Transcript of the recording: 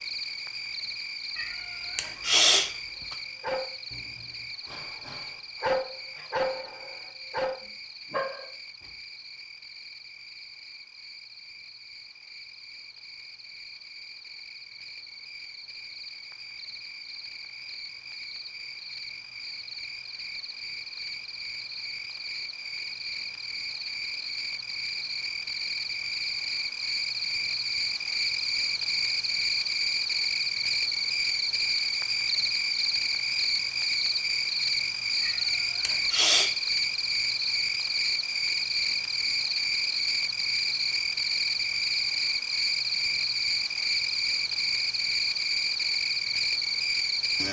(no speech)